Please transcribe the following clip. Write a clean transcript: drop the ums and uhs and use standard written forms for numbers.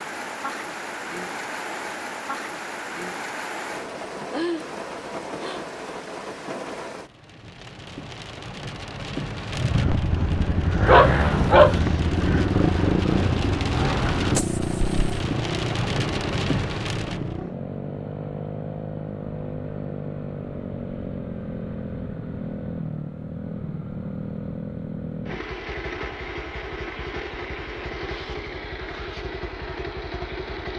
(no speech)